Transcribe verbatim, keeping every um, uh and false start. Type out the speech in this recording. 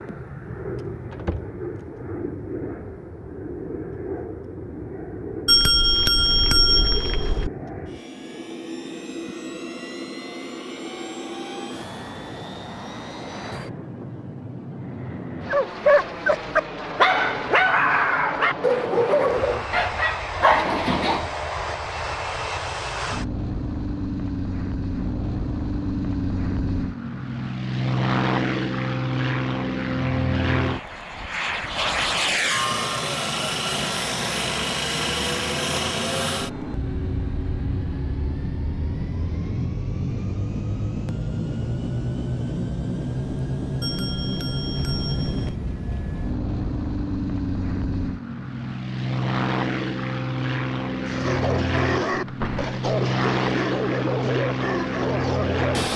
(no speech)